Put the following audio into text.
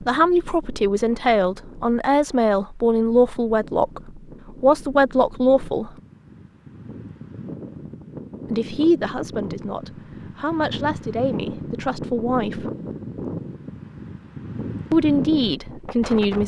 The Hamley property was entailed on an heirs male born in lawful wedlock. Was the wedlock lawful? And if he, the husband, did not, how much less did Amy, the trustful wife? Would indeed, continued Mrs.